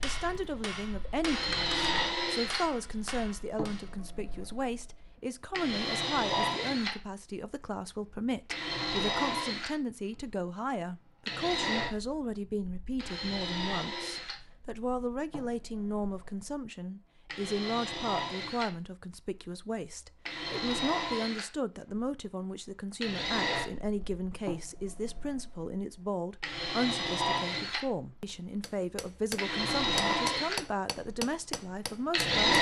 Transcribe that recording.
The standard of living of any class, so far as concerns the element of conspicuous waste, is commonly as high as the earning capacity of the class will permit, with a constant tendency to go higher. The caution has already been repeated more than once, that while the regulating norm of consumption is in large part the requirement of conspicuous waste, it must not be understood that the motive on which the consumer acts in any given case is this principle in its bald, unsophisticated form, in favour of visible consumption that has come about that the domestic life of most